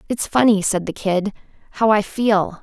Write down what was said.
"It's funny," said the kid, "how I feel.